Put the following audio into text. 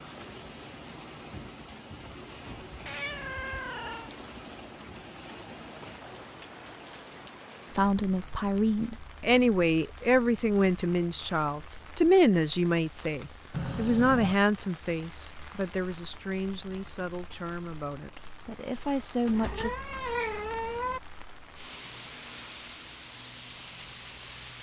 Fountain of Pyrene. Anyway, everything went to Min's child. To Min, as you might say. It was not a handsome face, but there was a strangely subtle charm about it. But if I so much...